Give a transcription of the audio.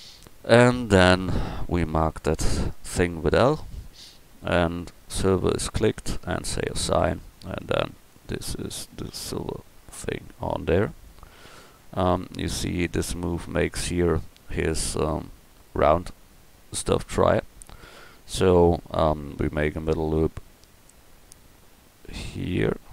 And then we mark that thing with L, and server is clicked, and say assign, and then this is the silver thing on there. You see this move makes here his round stuff try. So we make a middle loop here,